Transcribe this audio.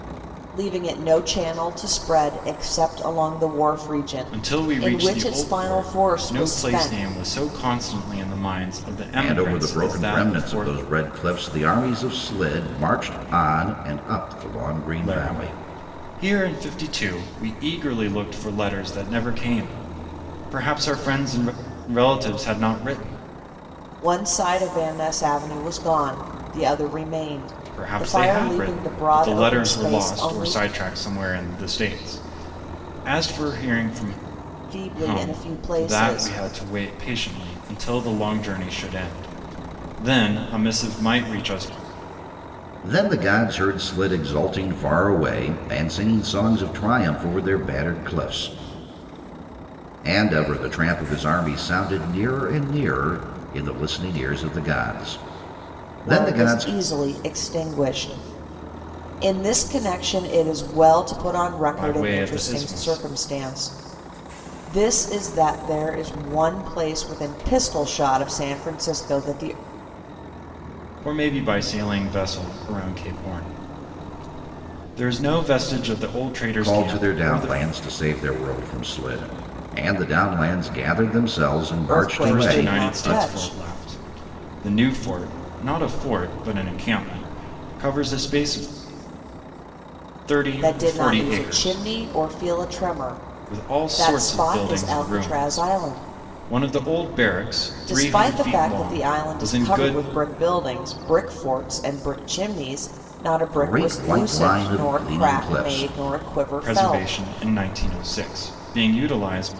leaving it no channel to spread except along the wharf region, until we reached in which its final force was spent. No place name was so constantly in the minds of the emigrants. And over the broken remnants of those red cliffs, the armies of Slid marched on and up the long green valley. Here in 52, we eagerly looked for letters that never came. Perhaps our friends and relatives had not written. One side of Van Ness Avenue was gone, the other remained. Perhaps they had written, but the letters were lost or sidetracked somewhere in the States. As for hearing from feebly home, in a few places, that we had to wait patiently until the long journey should end. Then a missive might reach us. Then the gods heard Slid exulting far away and singing songs of triumph over their battered cliffs. And ever the tramp of his army sounded nearer and nearer in the listening ears of the gods. Then the gods easily extinguished. In this connection, it is well to put on record an interesting circumstance. This is that there is one place within pistol shot of San Francisco that the... or maybe by sailing vessel around Cape Horn. There is no vestige of the old traders called to their downlands to save their world from Slid, and the downlands gathered themselves and marched away. The United States fort left. The new fort, not a fort, but an encampment, covers a space of 30 that did 40 not use acres, a chimney or feel a tremor. With all sorts of buildings and Alcatraz Island. One of the old barracks, despite the fact that the island is covered with brick buildings, brick forts, and brick chimneys, not a brick was loosened, nor a crack made, nor a quiver fell. Preservation in 1906, being utilized